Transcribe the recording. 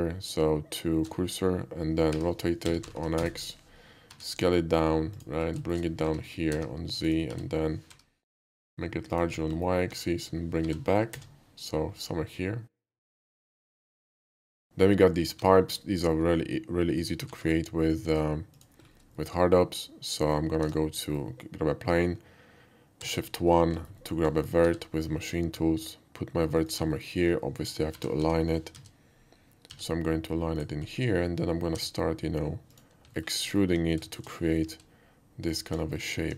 So to cursor and then rotate it on X, scale it down, right? Bring it down here on Z and then make it larger on Y axis and bring it back. So somewhere here. Then we got these pipes. These are really easy to create with hardops. So I'm gonna go to grab a plane, Shift 1 to grab a vert with machine tools, put my vert somewhere here. Obviously I have to align it. So I'm going to align it in here and then I'm gonna start, you know, extruding it to create this kind of a shape.